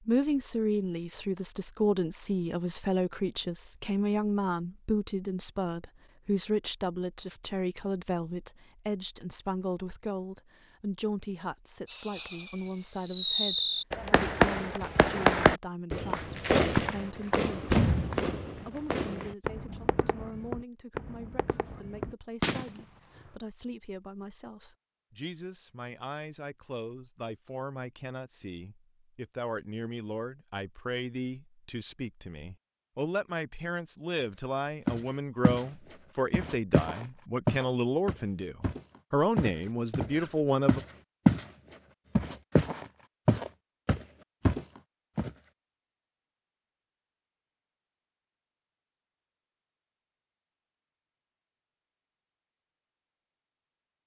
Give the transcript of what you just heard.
Moving serenely through this discordant sea of his fellow creatures came a young man, booted and spurred, whose rich doublet of cherry-coloured velvet, edged and spangled with gold, and jaunty hat set slightly on one side of his head, with its long black chain and diamond clasp, proclaimed him fearlessly. "A woman comes in at 8 o'clock tomorrow morning to cook my breakfast and make the place tidy, but I sleep here by myself." Jesus, my eyes I close, thy form I cannot see. If thou art near me, Lord, I pray thee to speak to me. O let my parents live till I a woman grow, for if they die, what can a little orphan do? Her own name was the beautiful one of...